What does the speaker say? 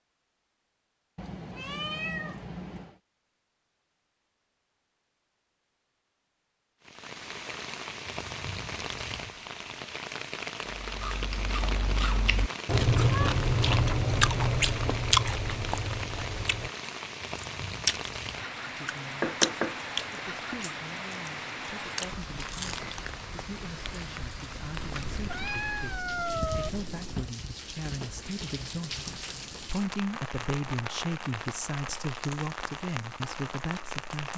He fell backward in his chair in a state of exhaustion. Pointing at the baby and shaking his sides till he rocked again, as with the backs of their